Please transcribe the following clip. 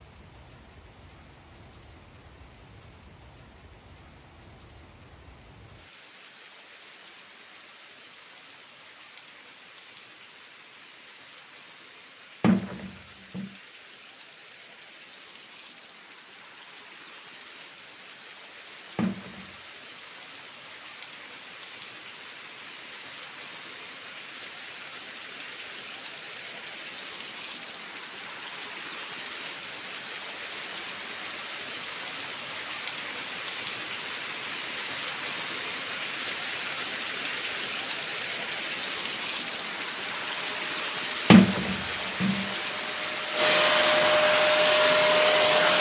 (no speech)